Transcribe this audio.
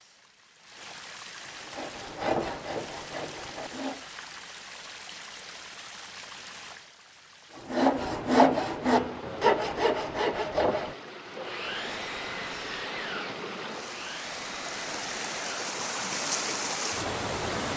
(no speech)